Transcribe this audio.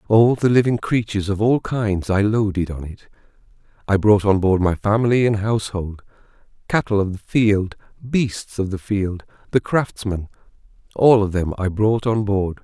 All the living creatures of all kinds I loaded on it. I brought on board my family and household, cattle of the field, beasts of the field, the craftsmen, all of them I brought on board.